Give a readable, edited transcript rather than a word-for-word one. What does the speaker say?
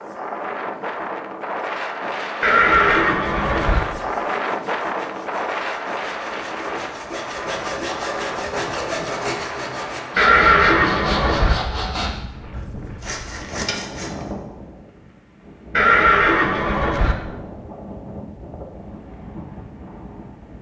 (no speech)